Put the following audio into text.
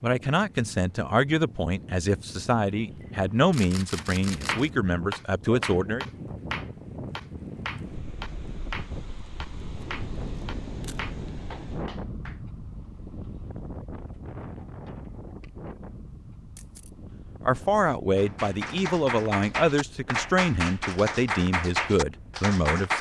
But I cannot consent to argue the point as if society had no means of bringing its weaker members up to its ordinary. Are far outweighed by the evil of allowing others to constrain him to what they deem his good, their mode of